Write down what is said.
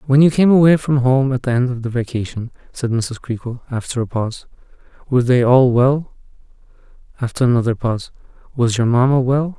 "When you came away from home at the end of the vacation," said Mrs. Creakle, after a pause, "were they all well?" After another pause, "Was your mamma well?"